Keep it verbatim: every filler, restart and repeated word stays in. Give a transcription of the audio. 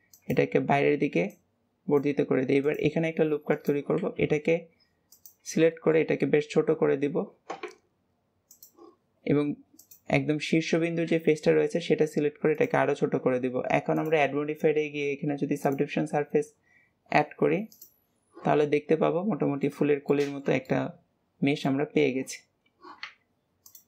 এটাকে বাইরের দিকে বর্ধিত করে দিই। এবার এখানে একটা লুপ কাট তৈরি করব, এটাকে সিলেক্ট করে এটাকে বেশ ছোট করে দিব এবং একদম শীর্ষবিন্দু যে ফেসটা রয়েছে সেটা সিলেক্ট করে এটাকে আরও ছোট করে দিব। এখন আমরা অ্যাড মডিফায়ারে গিয়ে এখানে যদি সাবডিভিশন সারফেস অ্যাড করি তাহলে দেখতে পাবো মোটামুটি ফুলের কলির মতো একটা মেশ আমরা পেয়ে গেছি।